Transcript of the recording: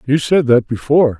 You said that before.